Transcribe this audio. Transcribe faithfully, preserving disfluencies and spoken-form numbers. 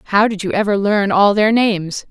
How did you ever learn all their names?